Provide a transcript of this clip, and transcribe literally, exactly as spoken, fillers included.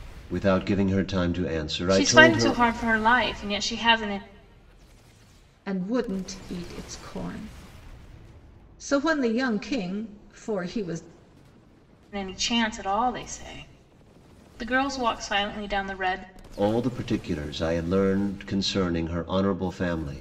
Without giving her time to answer, She's I told her... She's fighting too hard for her life, and yet she hasn't... And wouldn't eat its corn. So when the young king, for he was... Any chance at all, they say. The girls walked silently down the red... All the particulars I had learned concerning her honorable family.